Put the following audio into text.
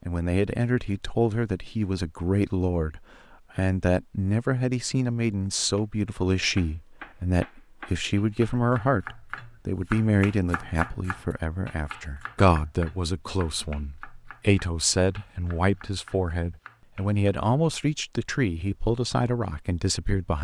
And when they had entered, he told her that he was a great lord, and that never had he seen a maiden so beautiful as she, and that if she would give him her heart, they would be married and live happily forever after. God, that was a close one, Athos said, and wiped his forehead, and when he had almost reached the tree, he pulled aside a rock and disappeared behind